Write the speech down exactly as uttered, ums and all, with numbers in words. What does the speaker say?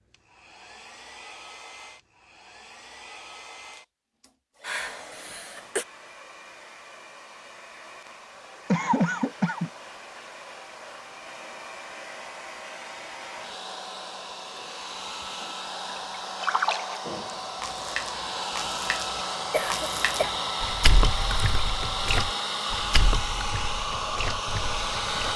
(no speech)